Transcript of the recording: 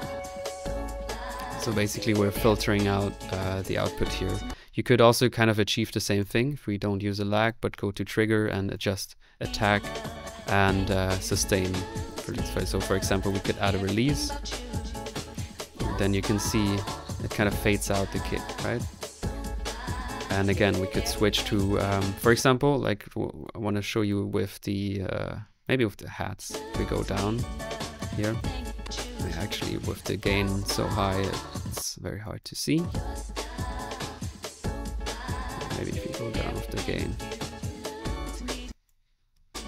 So basically we're filtering out the output here. You could also kind of achieve the same thing if we don't use a lag, but go to trigger and adjust attack and sustain for this way. So for example, we could add a release. Then you can see it kind of fades out the kick, right? And again, we could switch to, for example, like I want to show you with the, maybe with the hats. We go down here. Actually, with the gain so high, it's very hard to see. Maybe if you go down with the gain.